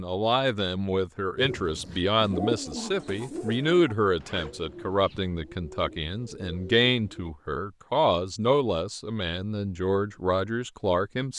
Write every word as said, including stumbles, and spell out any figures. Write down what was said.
ally them with her interests beyond the Mississippi, renewed her attempts at corrupting the Kentuckians, and gained to her cause no less a man than George Rogers Clark himself.